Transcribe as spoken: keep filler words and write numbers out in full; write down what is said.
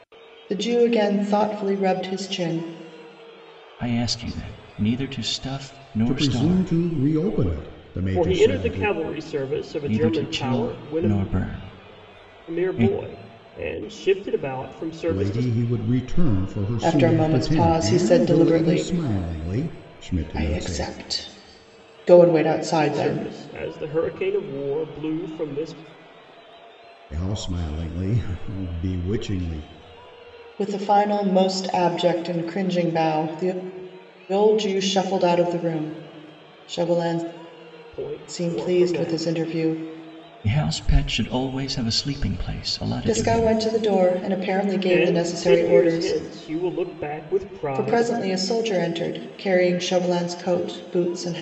The Jew again thoughtfully rubbed his chin. I ask you then, neither to stuff nor to presume starve. To reopen it, the major For he entered the cavalry service of a neither German power when nor burn. a mere boy, and shifted about from service Lady, to... he would return for her After a moment's pause, he said deliberately, smilingly, Schmidt I accept. Say. Go and wait outside then. As the hurricane of war blew from this... How smilingly, bewitchingly. With a final, most abject and cringing bow, the old Jew shuffled out of the room. Chauvelin seemed pleased with his interview. A house pet should always have a sleeping place allotted to him. went to the door and apparently gave and the necessary orders. Hence, you will look back with pride. For presently a soldier entered, carrying Chauvelin's coat, boots, and